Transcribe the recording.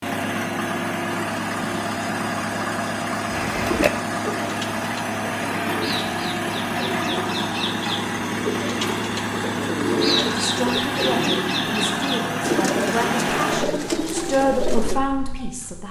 Stir the profound peace of the